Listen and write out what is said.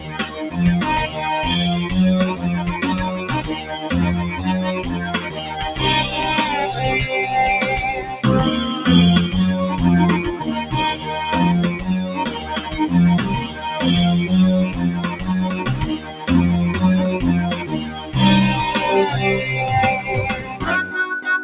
(no speech)